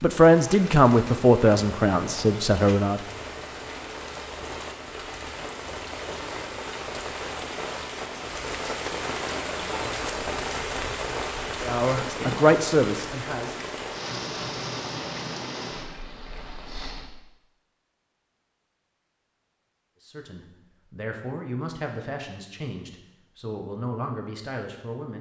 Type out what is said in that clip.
"But Franz did come with the 4,000 crowns, said Chateau-Renard. A great service and has... certain. Therefore you must have the fashions changed, so it will no longer be stylish for women